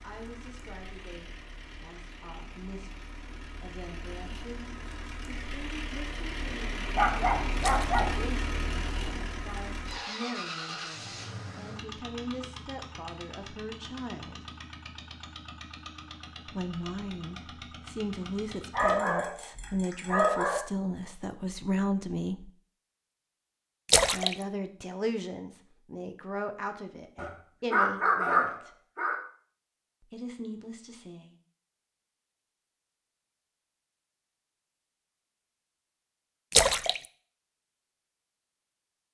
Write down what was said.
I would describe it as mist as an reaction. Marrying her and becoming the stepfather of her child. My mind seemed to lose its balance in the dreadful stillness that was round me. And other delusions may grow out of it at any moment. It is needless to say,